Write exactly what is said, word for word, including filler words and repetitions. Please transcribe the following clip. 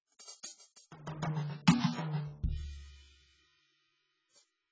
(no speech)